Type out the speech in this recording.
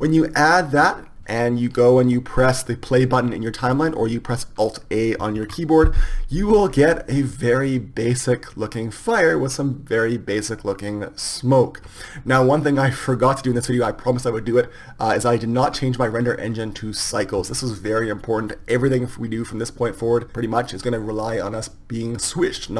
When you add that and you go and you press the play button in your timeline, or you press Alt-A on your keyboard, you will get a very basic looking fire with some very basic looking smoke. Now, one thing I forgot to do in this video, I promised I would do it, is I did not change my render engine to cycles. This is very important. Everything we do from this point forward pretty much is going to rely on us being switched,